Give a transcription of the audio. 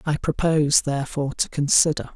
I propose, therefore, to consider